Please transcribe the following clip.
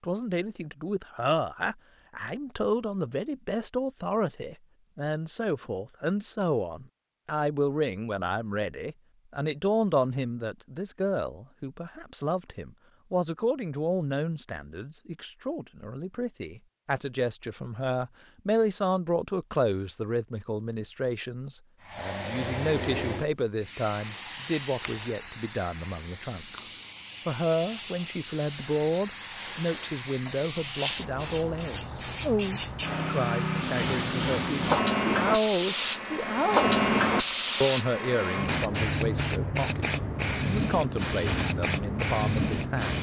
'Twasn't anything to do with her. I'm told on the very best authority," and so forth and so on. I will ring when I am ready. And it dawned on him that this girl, who perhaps loved him, was, according to all known standards, extraordinarily pretty. At a gesture from her, Melisande brought to a close the rhythmical ministrations, and, using no tissue paper this time, did what was yet to be done among the trunks. For her, when she fled abroad, Noakes's window had blotted out all else. "Oh," she cried, staggering to her feet, "the owls! The owls!" Drawn her earrings from his waistcoat pocket, and was contemplating them in the palm of his hand.